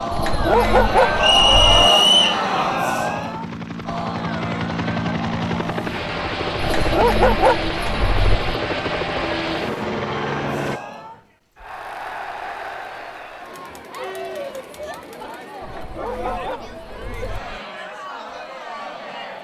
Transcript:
(no speech)